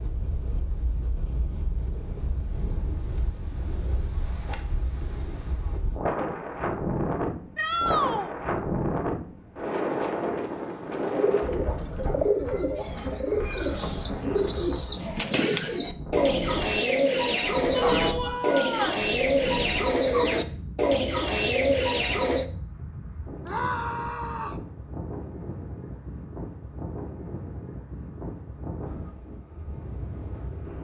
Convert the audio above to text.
(no speech)